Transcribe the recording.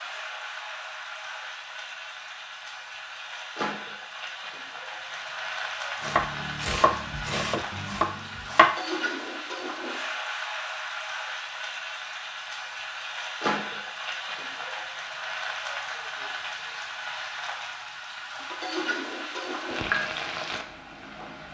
(no speech)